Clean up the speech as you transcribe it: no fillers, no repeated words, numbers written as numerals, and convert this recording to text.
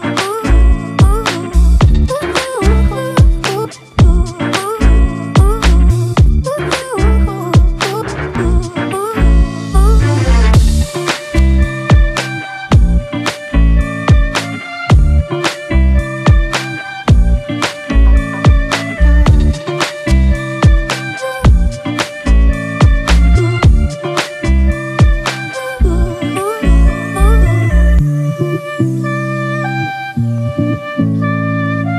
(no speech)